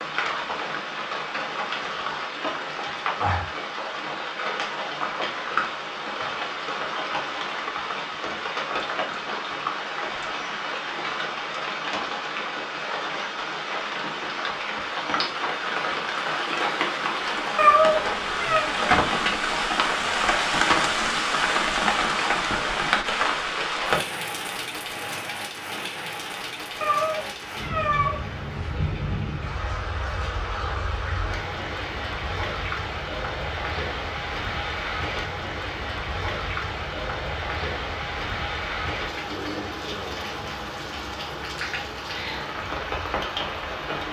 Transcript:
(no speech)